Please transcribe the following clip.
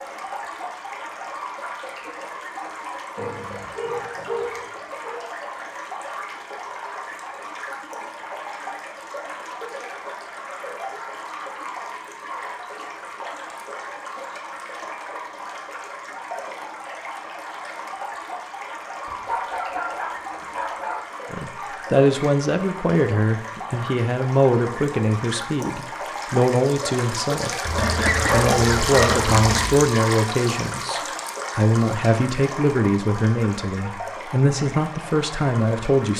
That is when Zeb required her, and he had a mode of quickening her speed, known only to himself, and only employed upon extraordinary occasions. I will not have you take liberties with her name to me, and this is not the first time I have told you